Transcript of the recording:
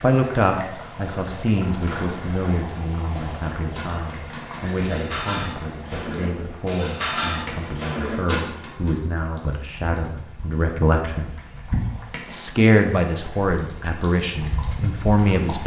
If I looked up, I saw scenes which were familiar to me in my happier time, and which I had contemplated but the day before in the company of her who was now but a shadow and a recollection. Scared by this horrid apparition, informed me of his